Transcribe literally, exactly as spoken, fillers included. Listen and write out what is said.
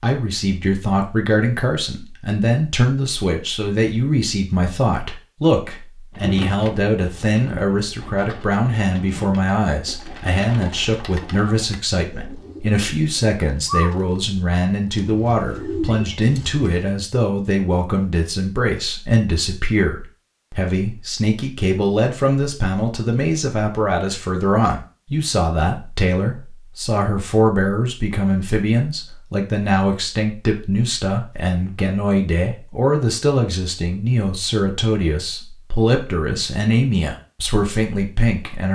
I received your thought regarding Carson, and then turned the switch so that you received my thought. Look." And he held out a thin, aristocratic brown hand before my eyes, a hand that shook with nervous excitement. In a few seconds, they rose and ran into the water, plunged into it as though they welcomed its embrace, and disappeared. Heavy, snaky cable led from this panel to the maze of apparatus further on. You saw that, Taylor. Saw her forebears become amphibians, like the now extinct Dipnusta and Ganoidae, or the still existing Neoceratodius, Polypterus, and Amia. Were faintly pink and